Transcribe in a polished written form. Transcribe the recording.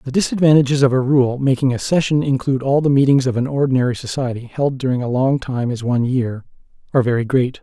The disadvantages of a rule making a session include all the meetings of an ordinary society held during a long time as 1 year are very great.